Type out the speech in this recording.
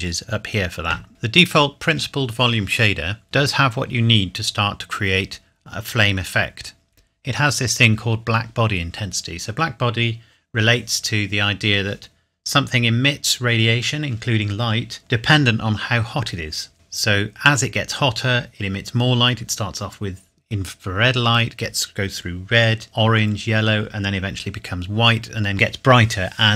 is up here for that. The default principled volume shader does have what you need to start to create a flame effect. It has this thing called black body intensity. So black body relates to the idea that something emits radiation, including light, dependent on how hot it is. So as it gets hotter, it emits more light. It starts off with infrared light, goes through red, orange, yellow, and then eventually becomes white and then gets brighter as